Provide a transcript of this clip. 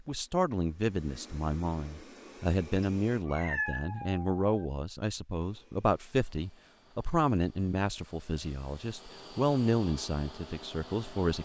with startling vividness to my mind. I had been a mere lad then, and Moreau was, I suppose, about 50, a prominent and masterful physiologist, well known in scientific circles for his